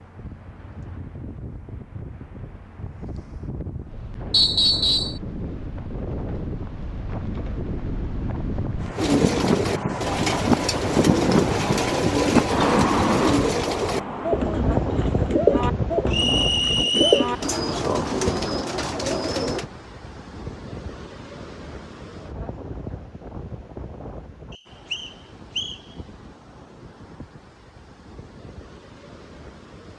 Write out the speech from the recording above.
(no speech)